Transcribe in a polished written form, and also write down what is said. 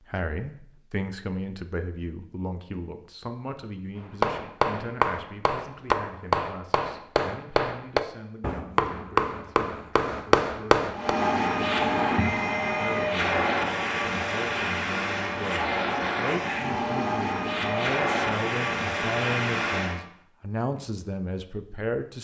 Harry, things coming into better view, the long keel looked somewhat of a Union position, and Lieutenant Ashby presently handed him the glasses. Then he plainly discerned the ground within a great length of land, which were announces them as prepared to